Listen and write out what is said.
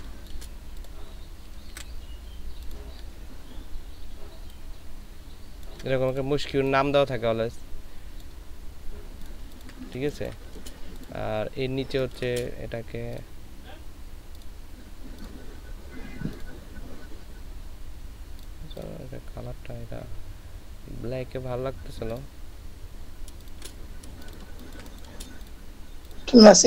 এরকম একটা মুশকিল নাম দেওয়া থাকে অলওয়েজ, ঠিক আছে। আর এর নিচে হচ্ছে এটাকে কালারটা এটা ব্ল্যাকে ভালো লাগতেছিল, ঠিক আছে।